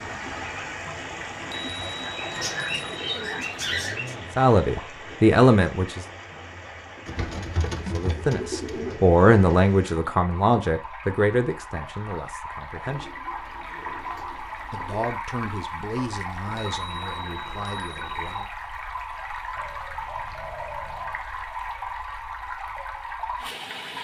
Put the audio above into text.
Sality, the element which is the thinnest, or in the language of the common logic, the greater the extension, the less the comprehension. The dog turned his blazing eyes on her and replied with a growl.